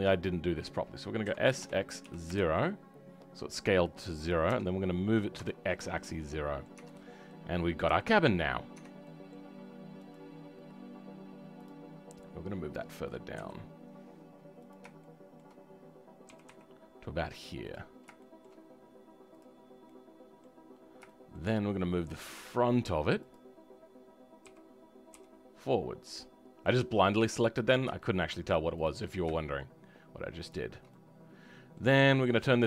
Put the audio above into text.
I didn't do this properly. So we're going to go SX0. So it's scaled to 0. And then we're going to move it to the X-axis 0. And we've got our cabin now. We're going to move that further down. To about here. Then we're going to move the front of it forwards. I just blindly selected then. I couldn't actually tell what it was, if you were wondering what I just did. Then we're going to turn this